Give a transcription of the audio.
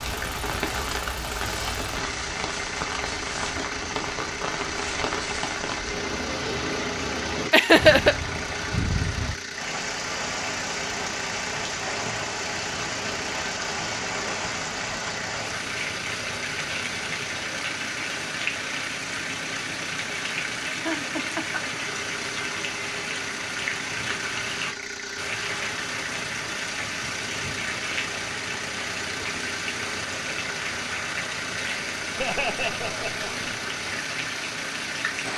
(no speech)